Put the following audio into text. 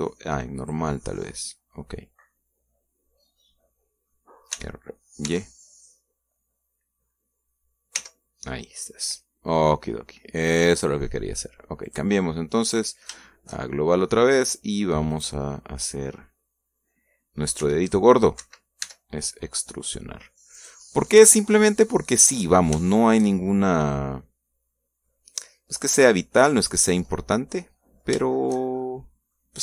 en normal tal vez. Ok. Y. Ahí estás. Okidoki. Eso es lo que quería hacer. Ok, cambiemos entonces a global otra vez y vamos a hacer nuestro dedito gordo. Es extrusionar. ¿Por qué? Simplemente porque sí, vamos, no hay ninguna... No es que sea vital, no es que sea importante, pero...